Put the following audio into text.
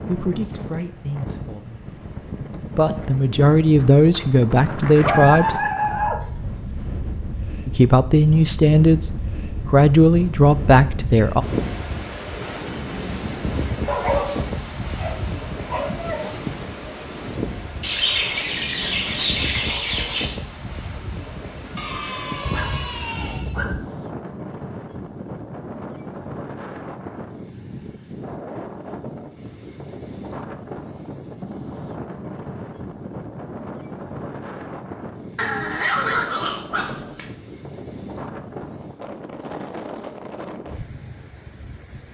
who predict great things for them. But the majority of those who go back to their tribes, who keep up their new standards, gradually drop back to their old.